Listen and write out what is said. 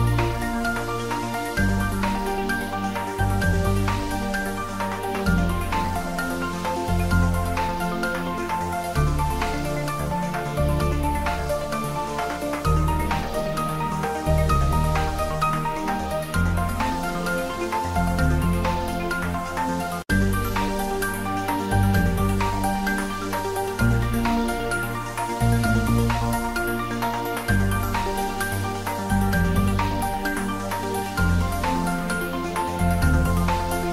(no speech)